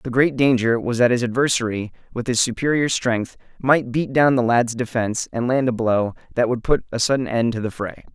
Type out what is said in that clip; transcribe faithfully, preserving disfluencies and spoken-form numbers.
The great danger was that his adversary, with his superior strength, might beat down the lad's defense and land a blow that would put a sudden end to the fray.